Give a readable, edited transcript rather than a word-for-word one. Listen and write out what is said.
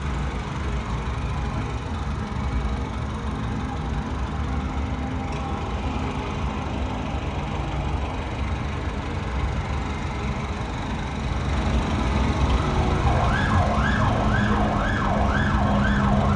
(no speech)